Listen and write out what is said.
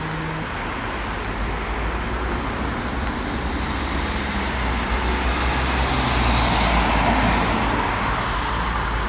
(no speech)